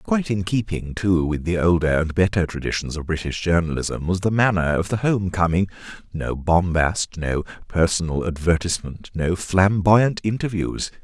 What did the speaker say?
Quite in keeping, too, with the older and better traditions of British journalism was the manner of the home-coming. No bombast, no personal advertisement, no flamboyant interviews.